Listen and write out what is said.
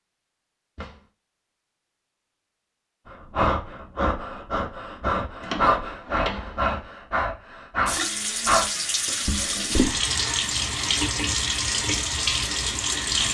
(no speech)